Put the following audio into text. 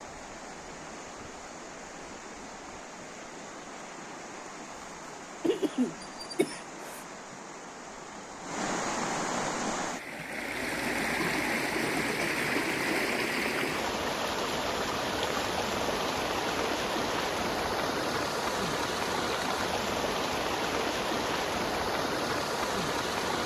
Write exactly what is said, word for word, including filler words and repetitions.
(no speech)